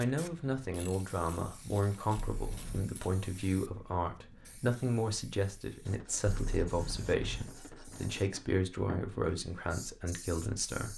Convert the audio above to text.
I know of nothing in all drama more incomparable from the point of view of art, nothing more suggestive in its subtlety of observation than Shakespeare's drawing of Rosencrantz and Guildenstern.